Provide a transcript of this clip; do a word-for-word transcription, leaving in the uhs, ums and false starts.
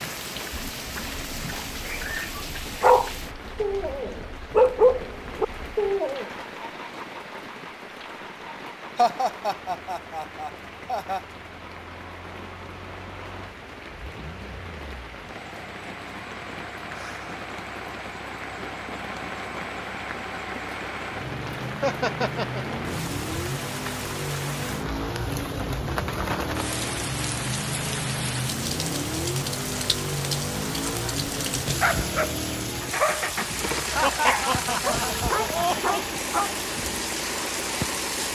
(no speech)